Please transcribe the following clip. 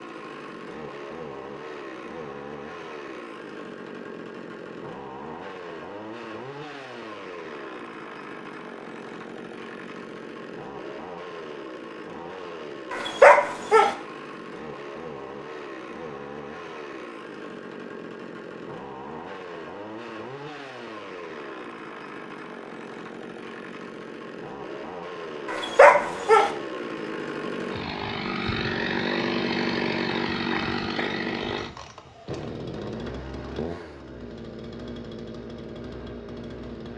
(no speech)